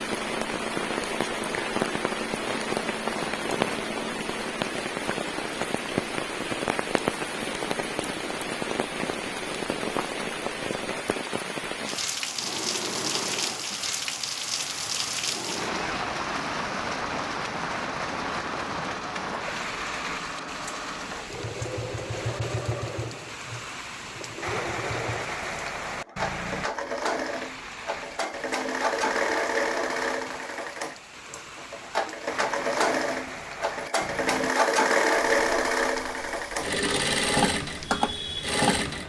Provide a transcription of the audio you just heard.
(no speech)